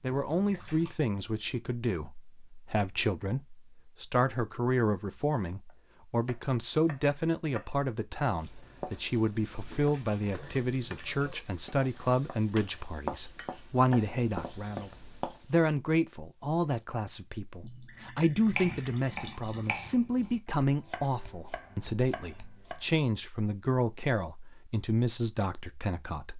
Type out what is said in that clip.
There were only 3 things which she could do: have children, start her career of reforming, or become so definitely a part of the town that she would be fulfilled by the activities of church and study club and bridge parties. Juanita Haydock rattled. "They're ungrateful, all that class of people. I do think the domestic problem is simply becoming awful." And sedately changed from the girl Carol into Mrs. Dr. Kennicott.